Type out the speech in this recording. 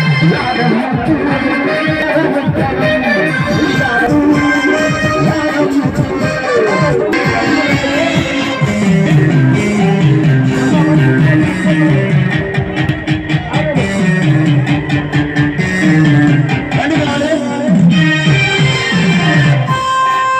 (no speech)